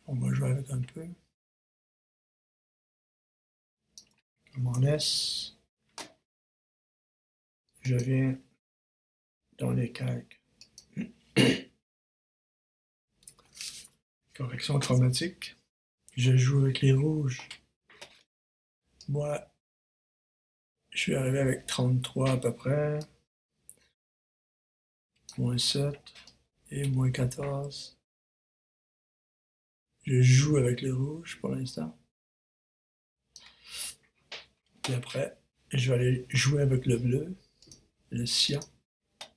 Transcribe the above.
On va jouer avec un peu. Mon S. Je viens dans les calques. Correction chromatique. Je joue avec les rouges. Moi, je suis arrivé avec 33 à peu près. Moins 7 et moins 14. Je joue avec les rouges pour l'instant. Puis après, je vais aller jouer avec le bleu, le cyan.